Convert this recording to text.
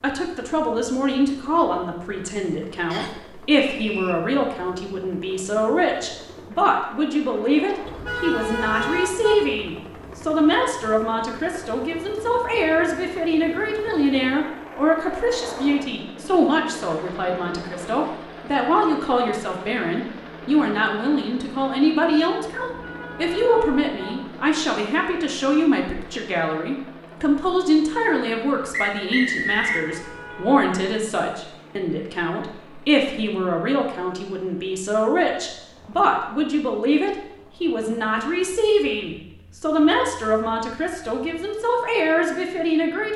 I took the trouble this morning to call on the pretended count. If he were a real count, he wouldn't be so rich. But, would you believe it? He was not receiving. So the master of Monte Cristo gives himself airs befitting a great millionaire or a capricious beauty. So much so, replied Monte Cristo, that while you call yourself baron, you are not willing to call anybody else count. If you will permit me, I shall be happy to show you my picture gallery, composed entirely of works by the ancient masters, warranted as such, ended Count. If he were a real count, he wouldn't be so rich. But, would you believe it? He was not receiving. So the master of Monte Cristo gives himself airs befitting a great